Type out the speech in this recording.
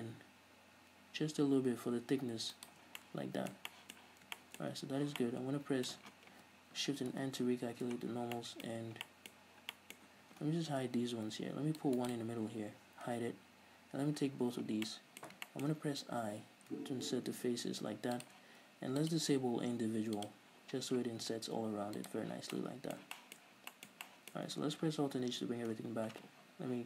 just a little bit for the thickness, like that. Alright, so that is good. I'm going to press Shift and N to recalculate the normals, and let me just hide these ones here. Let me put one in the middle here, hide it, and let me take both of these. I'm going to press I to insert the faces like that, and let's disable individual just so it inserts all around it very nicely like that. Alright, so let's press Alt and H to bring everything back. Let me